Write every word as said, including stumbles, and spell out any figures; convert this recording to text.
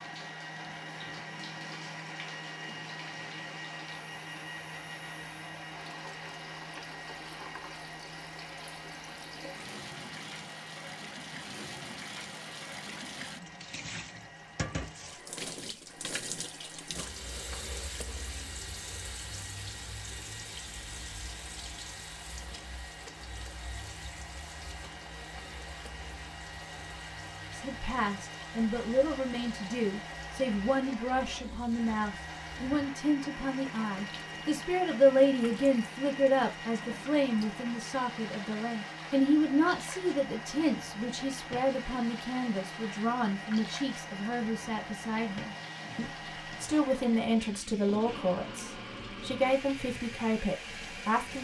Had passed, and but little remained to do, save one brush upon the mouth, and one tint upon the eye. The spirit of the lady again flickered up as the flame within the socket of the lamp, and he would not see that the tints which he spread upon the canvas were drawn from the cheeks of her who sat beside him. Still within the entrance to the law courts, she gave them fifty kopek, after